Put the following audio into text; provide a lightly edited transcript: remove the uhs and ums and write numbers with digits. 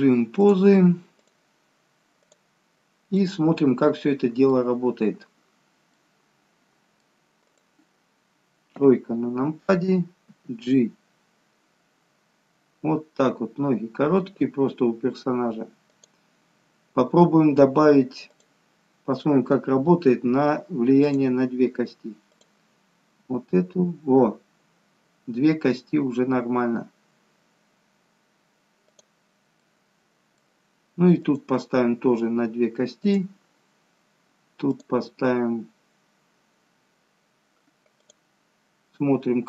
Режим позы. И смотрим, как все это дело работает. Тройка на нампаде. G. Вот так вот. Ноги короткие просто у персонажа. Попробуем добавить. Посмотрим, как работает на влияние на две кости. Вот эту. О. Две кости уже нормально. Ну и тут поставим тоже на две кости. Тут поставим. Смотрим.